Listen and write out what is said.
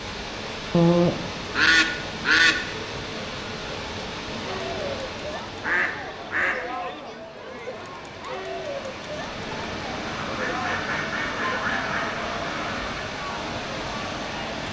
Oh,